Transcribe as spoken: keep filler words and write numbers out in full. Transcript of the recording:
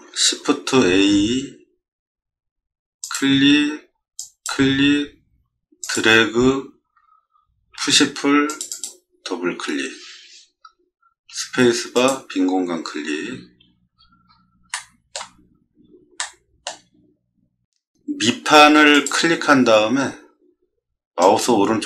시프트 A, 클릭, 클릭, 드래그, 푸시풀, 더블 클릭, 스페이스바, 빈 공간 클릭. 밑판을 클릭한 다음에 마우스 오른쪽